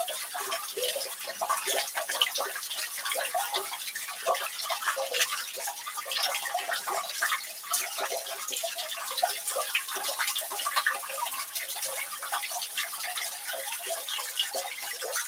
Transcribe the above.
(no speech)